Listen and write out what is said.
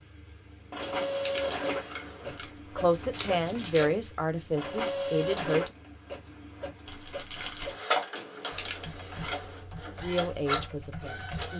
Close at hand, various artifices aided her real age was apparent.